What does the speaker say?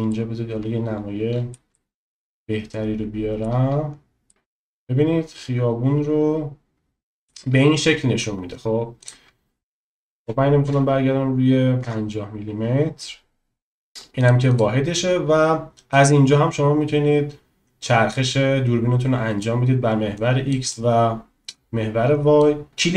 اینجا بذارید حالا یه نمایه بهتری رو بیارم. ببینید خیابون رو به این شکل نشون میده. خب من نمیتونم برگردم روی 50 میلیمتر، اینم که واحدشه و از اینجا هم شما میتونید چرخش دوربینتون رو انجام بدید بر محور X و محور Y.